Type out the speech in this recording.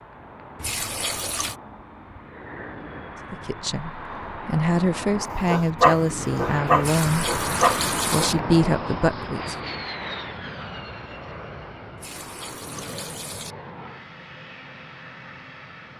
to the kitchen and had her first pang of jealousy out alone while she beat up the buckwheat.